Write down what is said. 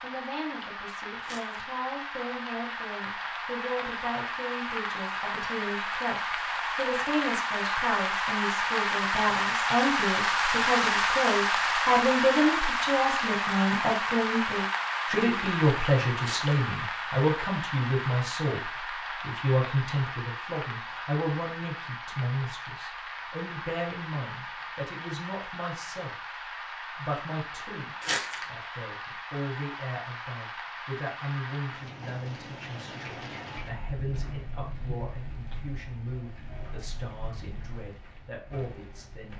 In the van of the pursuit ran a tall, fair-haired boy who wore the bright flowing breeches of a tailor's clerk. He was famous for his prowess in these schoolboy battles, and who, because of his clothes, had been given the picturesque nickname of Green Boots. Should it be your pleasure to slay me, I will come to you with my sword. If you are content with a flogging, I will run naked to my mistress. Only bear in mind that it was not myself, but my tool that filled all the air above with that unwonted lamentations joy. The heavens in uproar and confusion moved, the stars in dread, their orbits then